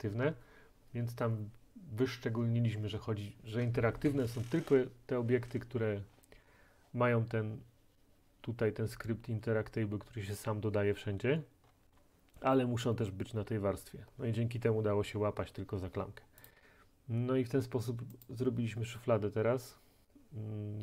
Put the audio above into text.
interaktywne, więc tam wyszczególniliśmy, że interaktywne są tylko te obiekty, które mają tutaj ten skrypt interactable, który się sam dodaje wszędzie, ale muszą też być na tej warstwie. No i dzięki temu dało się łapać tylko za klamkę. No i w ten sposób zrobiliśmy szufladę teraz.